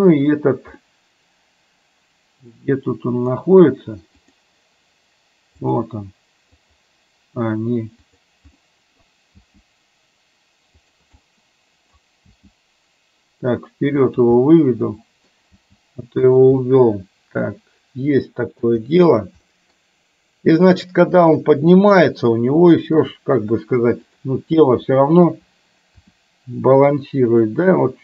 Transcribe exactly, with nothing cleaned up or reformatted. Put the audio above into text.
Ну и этот, где тут он находится, вот он, а, не, так, вперед его выведу, а то его увел. Так, есть такое дело. И значит, когда он поднимается, у него еще, как бы сказать, ну тело все равно балансирует, да, вот